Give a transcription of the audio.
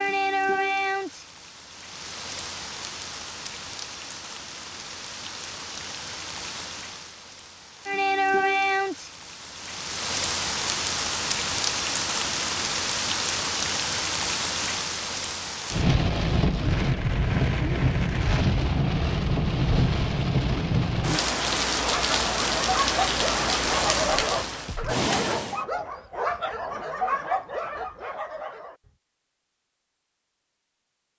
Turning around. Turning around.